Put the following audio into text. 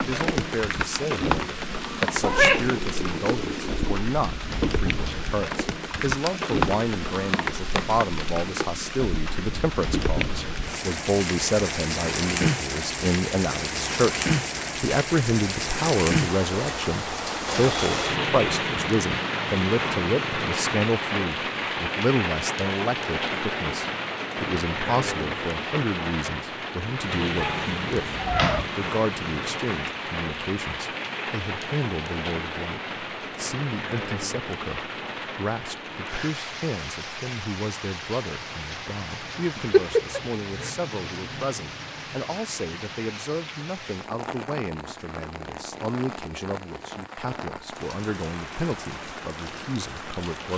It is only fair to say, however, that such spirituous indulgences were not of frequent occurrence. His love for wine and brandy is at the bottom of all this hostility to the temperance cause, was boldly said of him by individuals in and out of his church. He apprehended the power of the resurrection. Therefore Christ was risen. From lip to lip the scandal flew, with little less than electric quickness. It was impossible for 100 reasons for him to do what he wished with regard to the exchange of communications. They had handled the Lord of Light, seen the empty sepulchre, grasped the pierced hands of him who was their brother and their God. We have conversed this morning with several who were present, and all say that they observed nothing out of the way in Mr. Manlius on the occasion of which you Catholics were undergoing the penalty of refusing covert worship.